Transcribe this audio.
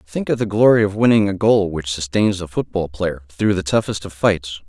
Think of the glory of winning a goal which sustains a football player through the toughest of fights.